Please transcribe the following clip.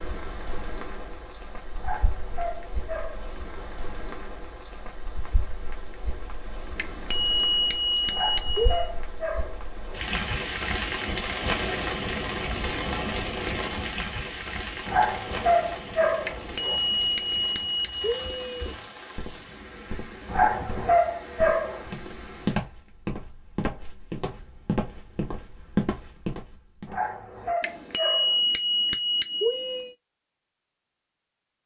(no speech)